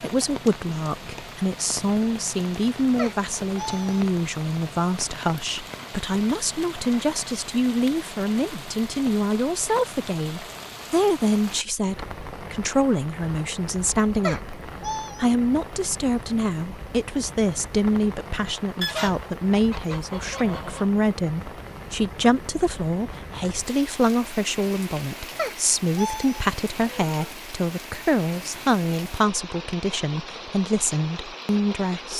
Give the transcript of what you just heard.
It was a woodlark, and its song seemed even more vacillating than usual in the vast hush. "But I must not, in justice to you, leave for a minute until you are yourself again." "There then," she said, controlling her emotions and standing up. "I am not disturbed now." It was this, dimly but passionately felt, that made Hazel shrink from Reddin. She jumped to the floor, hastily flung off her shawl and bonnet, smoothed and patted her hair till the curls hung in passable condition, and listened, undressed.